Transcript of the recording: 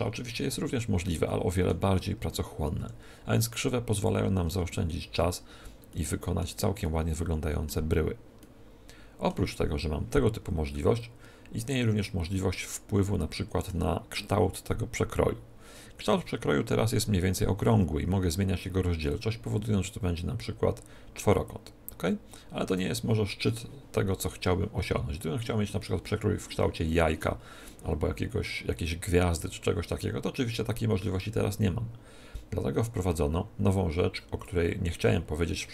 To oczywiście jest również możliwe, ale o wiele bardziej pracochłonne, a więc krzywe pozwalają nam zaoszczędzić czas i wykonać całkiem ładnie wyglądające bryły. Oprócz tego, że mam tego typu możliwość, istnieje również możliwość wpływu na przykład na kształt tego przekroju. Kształt przekroju teraz jest mniej więcej okrągły i mogę zmieniać jego rozdzielczość, powodując, że to będzie na przykład czworokąt. Okay? Ale to nie jest może szczyt tego, co chciałbym osiągnąć. Gdybym chciał mieć na przykład przekrój w kształcie jajka albo jakiejś gwiazdy czy czegoś takiego, to oczywiście takiej możliwości teraz nie mam. Dlatego wprowadzono nową rzecz, o której nie chciałem powiedzieć